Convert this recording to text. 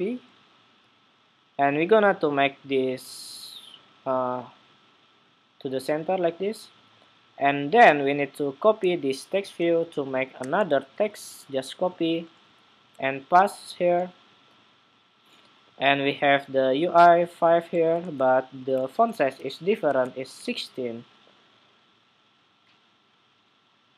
and we're gonna to make this to the center like this, and then we need to copy this text view to make another text. Just copy and paste here, and we have the UI 5 here, but the font size is different, is 16.